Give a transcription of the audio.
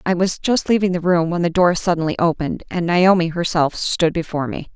I was just leaving the room when the door suddenly opened, and Naomi herself stood before me.